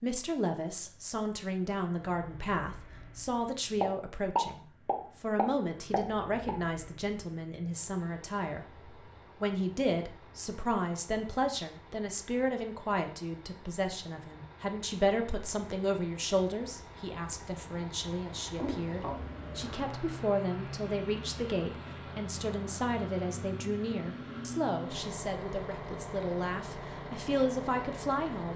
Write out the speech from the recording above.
Mr. Levice, sauntering down the garden path, saw the trio approaching. For a moment he did not recognize the gentleman in his summer attire. When he did, surprise, then pleasure, then a spirit of inquietude took possession of him. "Hadn't you better put something over your shoulders?" he asked deferentially as she appeared. She kept before them till they reached the gate, and stood inside of it as they drew near. "Slow," she said with a reckless little laugh. "I feel as if I could fly home.